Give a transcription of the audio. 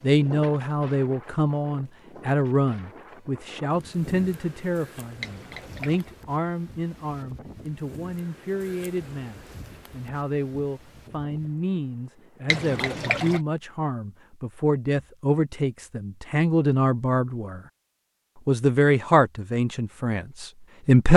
They know how they will come on at a run, with shouts intended to terrify them, linked arm in arm into one infuriated mass, and how they will find means, as ever, to do much harm before death overtakes them, tangled in our barbed wire, was the very heart of ancient France.